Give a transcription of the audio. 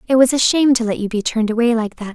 It was a shame to let you be turned away like that.